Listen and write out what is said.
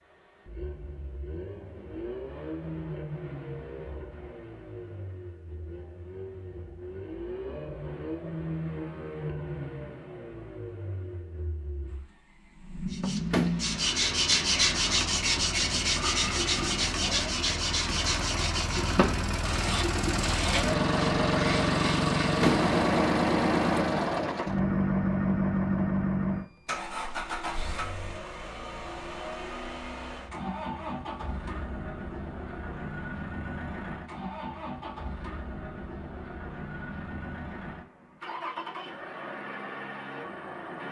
(no speech)